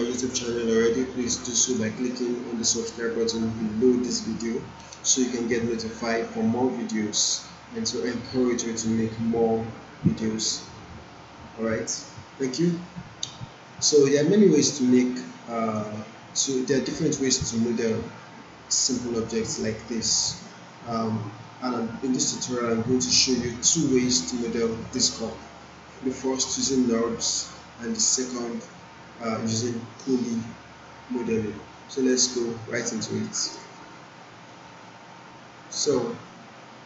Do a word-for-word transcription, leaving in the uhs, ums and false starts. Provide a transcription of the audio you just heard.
YouTube channel already, please do so by clicking on the subscribe button below this video so you can get notified for more videos and to encourage you to make more videos. Alright, thank you. So there are many ways to make uh, so there are different ways to model simple objects like this, um, and in this tutorial I'm going to show you two ways to model this curve. The first using NURBS and the second uh, using poly modeling. So let's go right into it. So